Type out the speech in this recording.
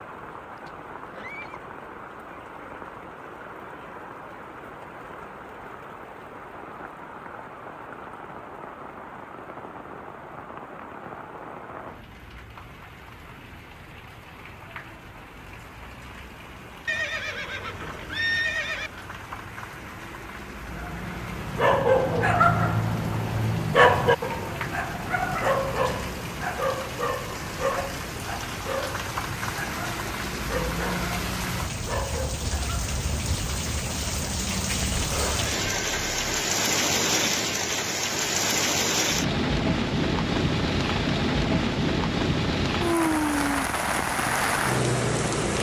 (no speech)